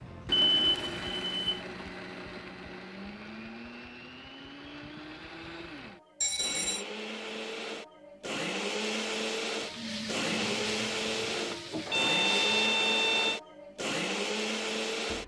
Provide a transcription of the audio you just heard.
(no speech)